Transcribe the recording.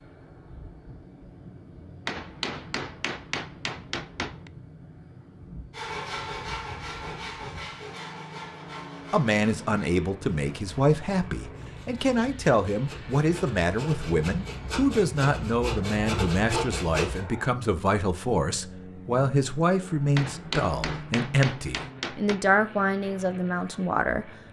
A man is unable to make his wife happy. And can I tell him what is the matter with women? Who does not know the man who masters life and becomes a vital force, while his wife remains dull and empty? In the dark windings of the mountain water,